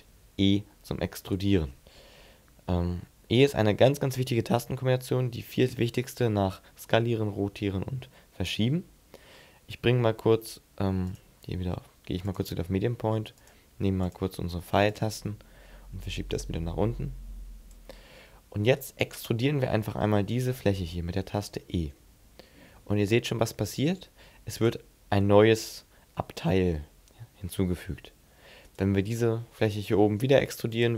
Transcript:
E zum Extrudieren. E ist eine ganz, ganz wichtige Tastenkombination, die viertwichtigste nach Skalieren, Rotieren und Verschieben. Ich bringe mal kurz, gehe ich mal kurz wieder auf Medium Point, nehme mal kurz unsere Pfeiltasten und verschiebe das wieder nach unten. Und jetzt extrudieren wir einfach einmal diese Fläche hier mit der Taste E. Und ihr seht schon, was passiert. Es wird ein neues Abteil hinzugefügt. Wenn wir diese Fläche hier oben wieder extrudieren,